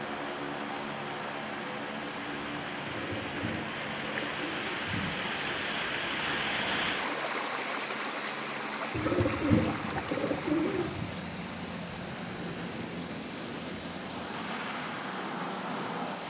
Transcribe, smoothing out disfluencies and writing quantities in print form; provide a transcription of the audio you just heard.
(no speech)